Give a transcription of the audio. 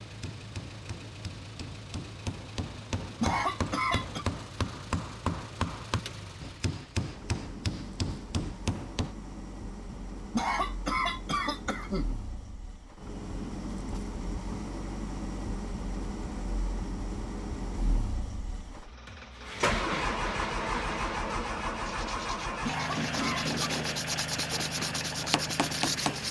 (no speech)